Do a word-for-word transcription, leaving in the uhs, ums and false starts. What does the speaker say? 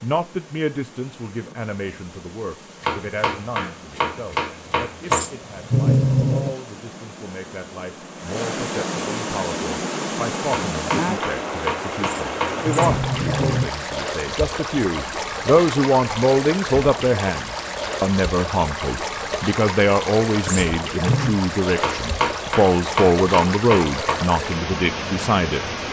Not that mere distance will give animation to the work, if it has none in itself, but if it has life, all the distance will make that life more perceptible and powerful, by softening the defects of execution. We want a few moldings, you say, just a few. Those who want moldings, hold up their hands. Are never harmful, because they are always made in a true direction. Falls forward on the road, not into the ditch beside it.